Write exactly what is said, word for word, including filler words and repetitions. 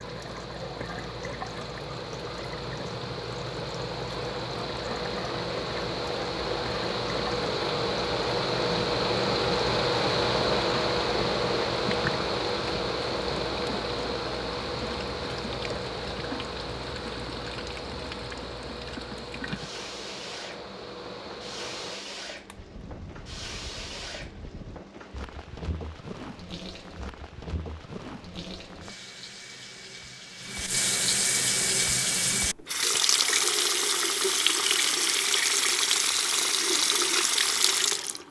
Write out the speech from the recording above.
(no speech)